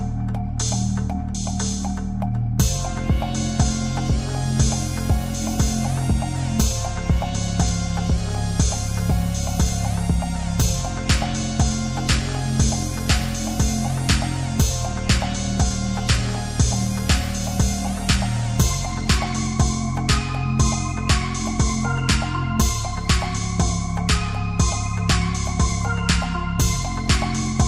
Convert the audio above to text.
(no speech)